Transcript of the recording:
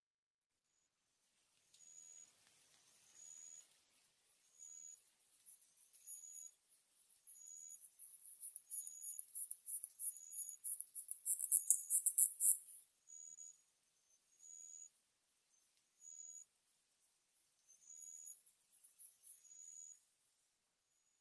(no speech)